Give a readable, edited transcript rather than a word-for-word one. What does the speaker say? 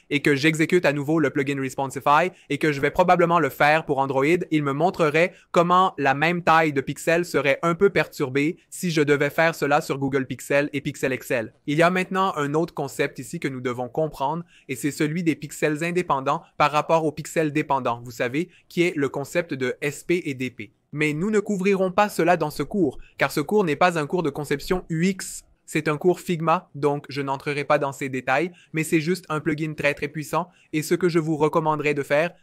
et que j'exécute à nouveau le plugin Responsify et que je vais probablement le faire pour Android, il me montrerait comment la même taille de pixels serait un peu perturbée si je devais faire cela sur Google Pixel et Pixel XL. Il y a maintenant un autre concept ici que nous devons comprendre et c'est celui des pixels indépendants par rapport aux pixels dépendants, vous savez, qui est le concept de SP et DP. Mais nous ne couvrirons pas cela dans ce cours, car ce cours n'est pas un cours de conception UX. C'est un cours Figma, donc je n'entrerai pas dans ces détails, mais c'est juste un plugin très puissant et ce que je vous recommanderais de faire,